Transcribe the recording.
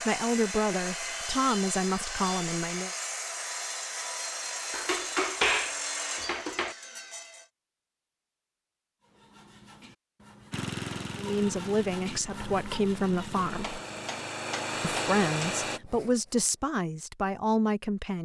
My elder brother, Tom as I must call him in my notes. Means of living except what came from the farm. Friends, but was despised by all my companions.